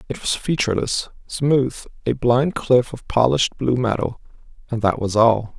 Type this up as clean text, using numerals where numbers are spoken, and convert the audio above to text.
It was featureless, smooth, a blind cliff of polished blue metal, and that was all.